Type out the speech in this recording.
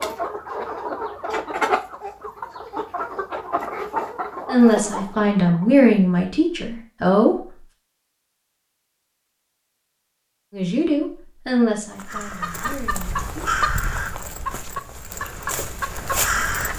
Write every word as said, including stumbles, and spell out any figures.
Unless I find I'm wearying my teacher. Oh? As you do. Unless I find I'm wearying my teacher.